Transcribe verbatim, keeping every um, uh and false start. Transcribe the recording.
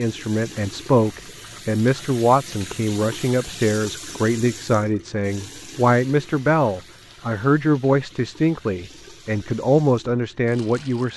instrument and spoke, and Mister Watson came rushing upstairs, greatly excited, saying, "Why, Mister Bell, I heard your voice distinctly, and could almost understand what you were